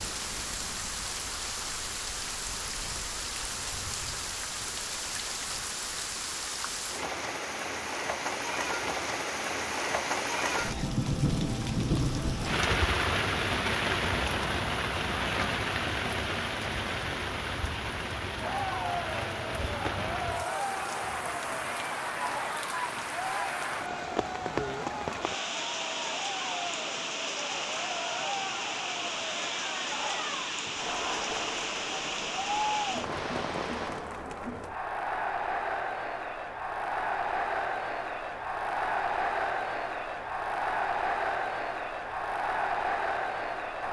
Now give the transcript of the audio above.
(no speech)